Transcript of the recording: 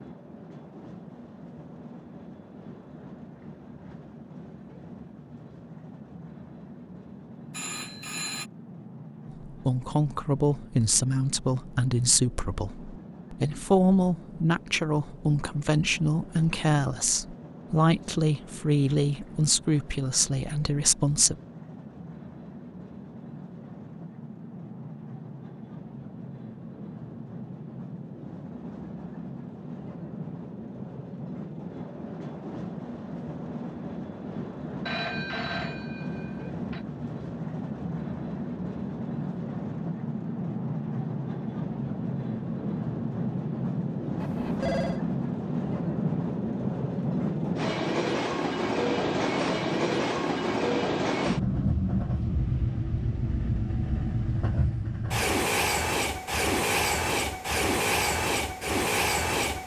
Unconquerable, insurmountable and insuperable. Informal, natural, unconventional and careless. Lightly, freely, unscrupulously and irresponsible.